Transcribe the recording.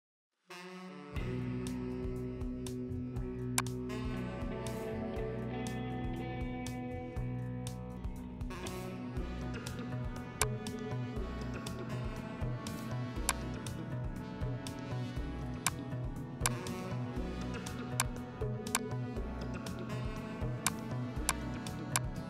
(no speech)